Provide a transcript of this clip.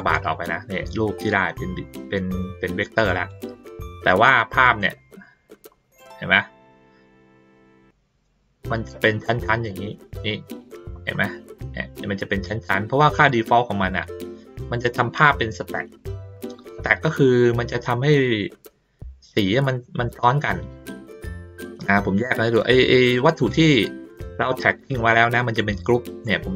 ปาดออกไปนะเนี่ยรูปที่ได้เป็นเวกเตอร์แล้วแต่ว่าภาพเนี่ยเห็นไหมมันจะเป็นชั้นๆอย่างนี้นี่เห็นไหมเนี่ยมันจะเป็นชั้นๆเพราะว่าค่า default ของมันอ่ะมันจะทำภาพเป็นสแต็กก็คือมันจะทำให้สีมันซ้อนกันผมแยกให้ดูไอ้วัตถุที่เราแท็กทิ้งไว้แล้วนะมันจะเป็นกรุ๊ปเนี่ยผม